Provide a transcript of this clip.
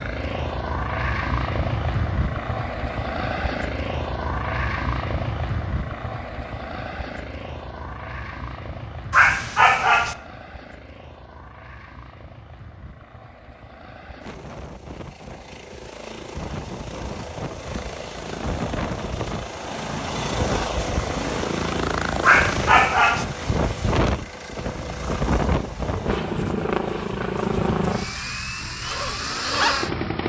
(no speech)